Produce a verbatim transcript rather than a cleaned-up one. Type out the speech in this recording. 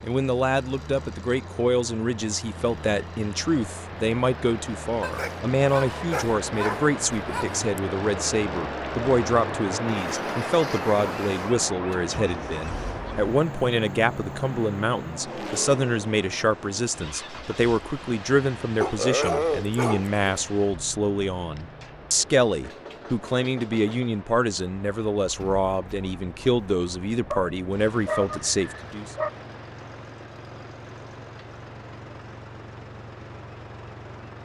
And when the lad looked up at the great coils and ridges, he felt that, in truth, they might go too far. A man on a huge horse made a great sweep at Dick's head with a red saber. The boy dropped to his knees and felt the broad blade whistle where his head had been. At one point in a gap of the Cumberland Mountains, the Southerners made a sharp resistance, but they were quickly driven from their position, and the Union mass rolled slowly on. Skelly, who, claiming to be a Union partisan, nevertheless robbed and even killed those of either party whenever he felt it safe to do so.